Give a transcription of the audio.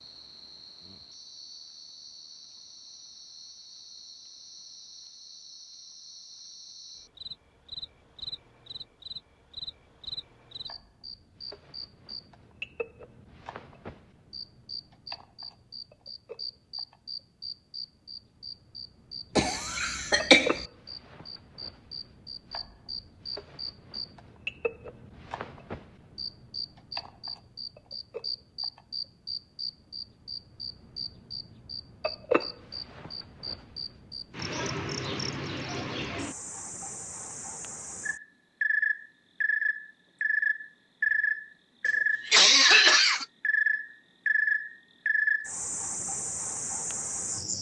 (no speech)